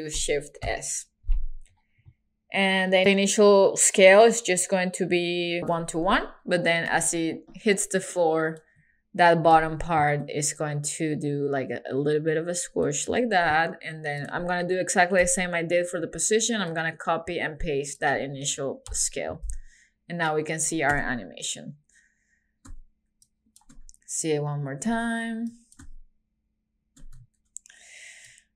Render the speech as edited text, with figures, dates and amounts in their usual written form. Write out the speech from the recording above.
Shift S. And the initial scale is just going to be 1:1, but then as it hits the floor, that bottom part is going to do like a little bit of a squish like that. And then I'm going to do exactly the same I did for the position. I'm going to copy and paste that initial scale. And now we can see our animation. See it one more time.